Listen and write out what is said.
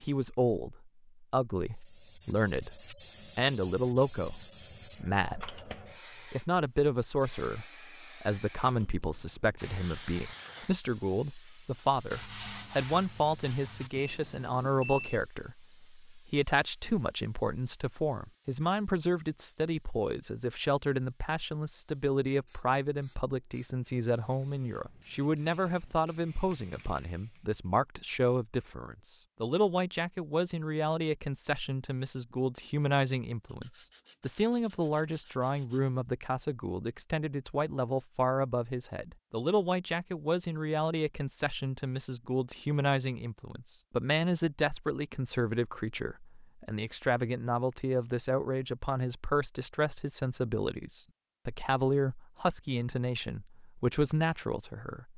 He was old, ugly, learned, and a little loco, mad, if not a bit of a sorcerer, as the common people suspected him of being. Mr. Gould, the father, had one fault in his sagacious and honorable character. He attached too much importance to form. His mind preserved its steady poise as if sheltered in the passionless stability of private and public decencies at home in Europe. She would never have thought of imposing upon him this marked show of deference. The little white jacket was in reality a concession to Mrs. Gould's humanizing influence. The ceiling of the largest drawing room of the Casa Gould extended its white level far above his head. The little white jacket was in reality a concession to Mrs. Gould's humanizing influence. But man is a desperately conservative creature, and the extravagant novelty of this outrage upon his purse distressed his sensibilities. The cavalier, husky intonation, which was natural to her,